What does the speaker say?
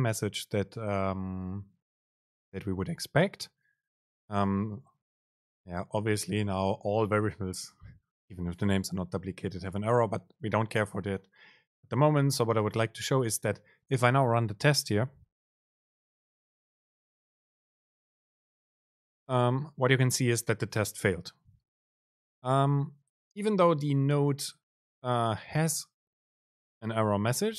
message that that we would expect. Yeah, obviously now all variables, even if the names are not duplicated, have an error, but we don't care for that at the moment. So what I would like to show is that if I now run the test here, what you can see is that the test failed. Even though the node has an error message,